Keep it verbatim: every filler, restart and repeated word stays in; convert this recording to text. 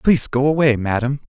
Please go away, madam.